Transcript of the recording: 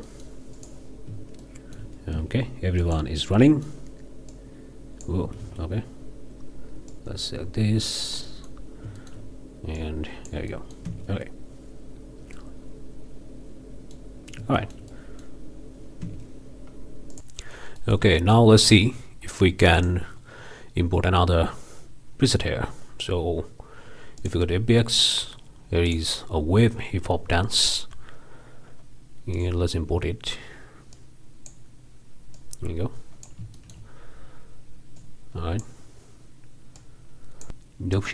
Okay, everyone is running. Whoa, okay, let's select this, and there we go. Okay, all right. Okay, now let's see if we can import another preset here. So if you go to FBX, there is a wave hip hop dance, and let's import it. There you go. All right.